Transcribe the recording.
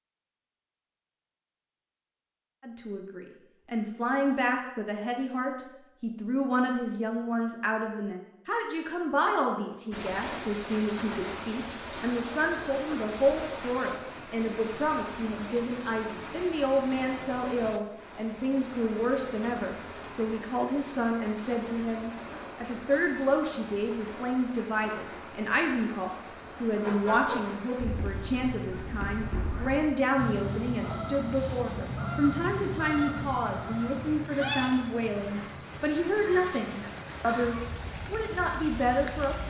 Had to agree, and flying back with a heavy heart, he threw one of his young ones out of the nest. "How did you come by all these?" he gasped as soon as he could speak, and the son told him the whole story, and of the promise he had given Isaac. Then the old man fell ill, and things grew worse than ever, so he called his son and said to him: At the third blow she gave, the flames divided, and Eisenkopf, who had been watching and hoping for a chance of this kind, ran down the opening and stood before her. From time to time he paused and listened for the sound of wailing, but he heard nothing. Brothers, would it not be better for us